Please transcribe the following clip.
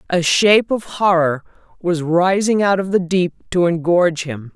A shape of horror was rising out of the deep to engorge him.